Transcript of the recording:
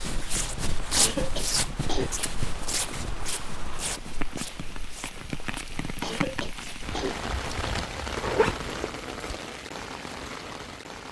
(no speech)